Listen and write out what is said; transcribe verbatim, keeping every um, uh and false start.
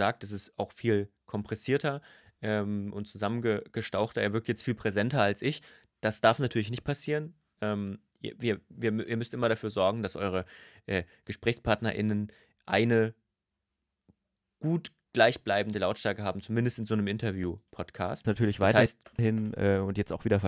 sagt, es ist auch viel kompressierter ähm, und zusammengestauchter. Er wirkt jetzt viel präsenter als ich. Das darf natürlich nicht passieren. Ähm, ihr, wir, wir, ihr müsst immer dafür sorgen, dass eure äh, GesprächspartnerInnen eine gut gleichbleibende Lautstärke haben, zumindest in so einem Interview-Podcast. Natürlich das weiterhin heißt, äh, und jetzt auch wieder